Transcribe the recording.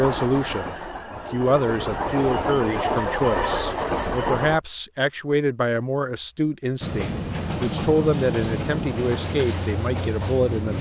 resolution. A few others of cooler courage from choice, or perhaps actuated by a more astute instinct, which told them that in attempting to escape they might get a bullet in the